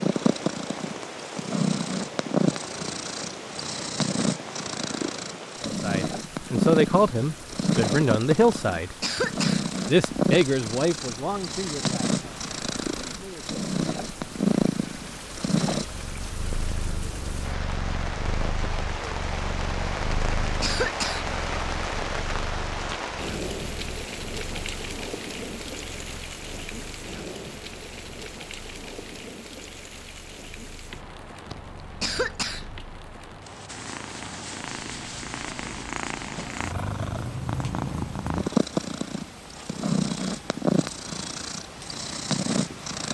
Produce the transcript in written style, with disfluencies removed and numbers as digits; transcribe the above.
And so they called him Gudbrand on the Hillside. This beggar's wife was long-fingered.